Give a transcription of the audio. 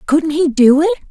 Couldn't he do it?